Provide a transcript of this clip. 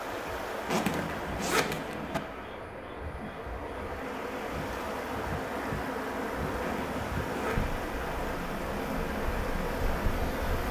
(no speech)